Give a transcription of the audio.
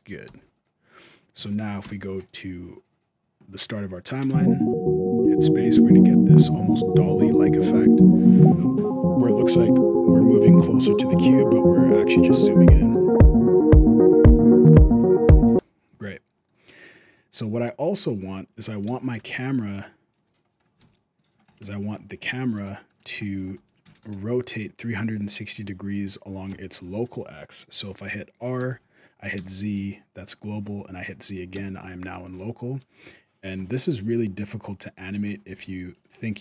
Good. So now if we go to the start of our timeline, hit space, we're going to get this almost dolly-like effect where it looks like we're moving closer to the cube, but we're actually just zooming in. Great. So what I also want is I want the camera to rotate 360 degrees along its local X. So if I hit R, I hit Z, that's global, and I hit Z again, I am now in local. And this is really difficult to animate if you think